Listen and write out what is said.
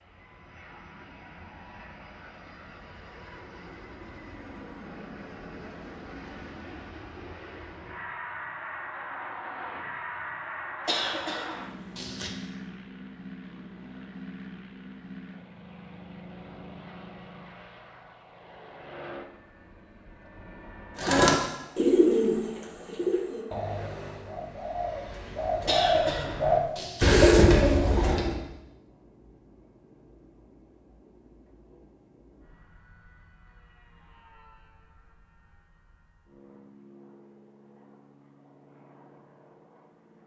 (no speech)